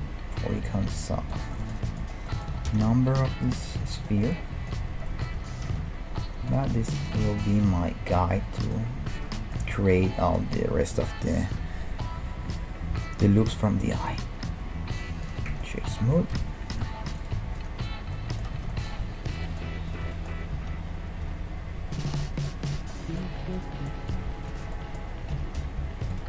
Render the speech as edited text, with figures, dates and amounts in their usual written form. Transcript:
or you count the number of this sphere. Now this will be my guide to create all the rest of the loops from the eye. Shake smooth.